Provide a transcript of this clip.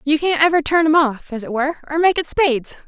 You can't ever turn 'em off, as it were, or make it spades.